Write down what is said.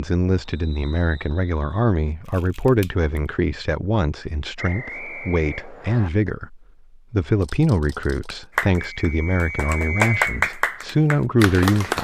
enlisted in the American Regular Army are reported to have increased at once in strength, weight, and vigor. The Filipino recruits, thanks to the American Army rations, soon outgrew their uniforms.